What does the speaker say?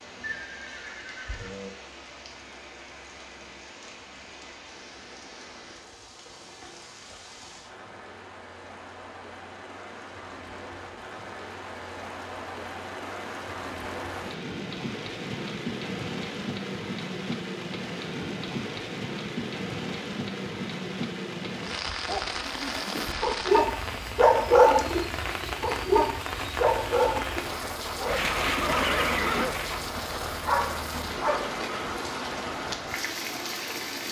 (no speech)